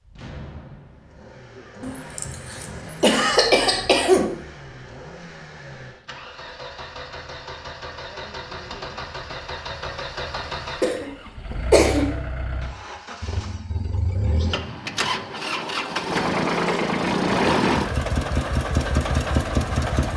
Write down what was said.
(no speech)